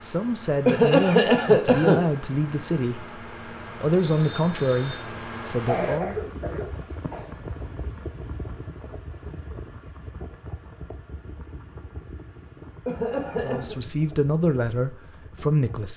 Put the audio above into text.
Some said that no one was to be allowed to leave the city. Others, on the contrary, said that all... received another letter from Nicholas.